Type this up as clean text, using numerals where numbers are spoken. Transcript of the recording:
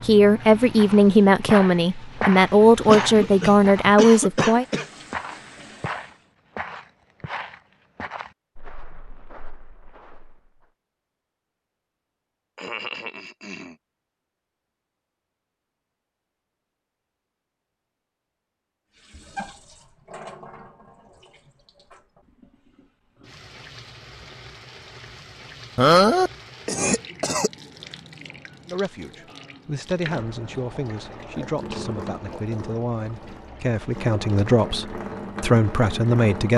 Here, every evening he met Kilmeny. In that old orchard they garnered hours of quiet. Huh? A refuge. With steady hands and sure fingers, she dropped some of that liquid into the wine, carefully counting the drops. Throne Pratt and the maid together.